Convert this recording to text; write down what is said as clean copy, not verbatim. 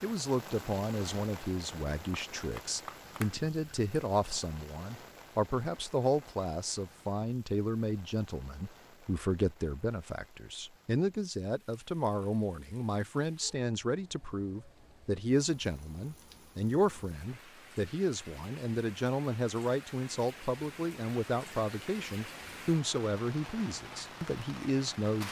It was looked upon as one of his waggish tricks, intended to hit off someone, or perhaps the whole class of fine tailor-made gentlemen who forget their benefactors. In the Gazette of tomorrow morning, my friend stands ready to prove that he is a gentleman, and your friend that he is one, and that a gentleman has a right to insult publicly and without provocation whomsoever he pleases. But he is no